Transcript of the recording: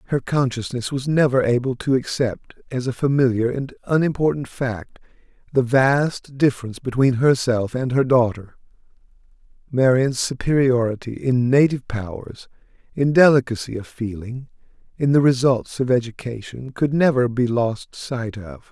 her consciousness was never able to accept as a familiar and unimportant fact the vast difference between herself and her daughter. Marian's superiority in native powers, in delicacy of feeling, in the results of education, could never be lost sight of.